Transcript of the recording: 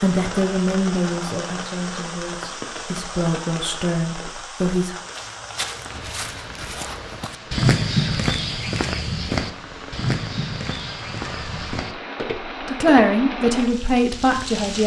and better the memories of the changing woods. His brow was stern, though his declaring that he would pay it back to her